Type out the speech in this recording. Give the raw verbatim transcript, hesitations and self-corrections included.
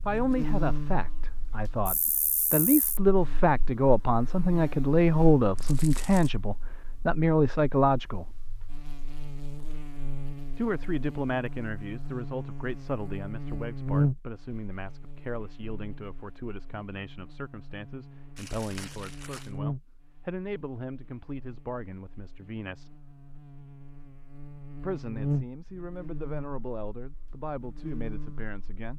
If I only had a fact, I thought, the least little fact to go upon, something I could lay hold of, something tangible, not merely psychological. Two or three diplomatic interviews, the result of great subtlety on Mister Wegg's part, but assuming the mask of careless yielding to a fortuitous combination of circumstances, impelling him towards Clerkenwell, had enabled him to complete his bargain with Mister Venus. Prison, it seems. He remembered the venerable elder. The Bible, too, made its appearance again.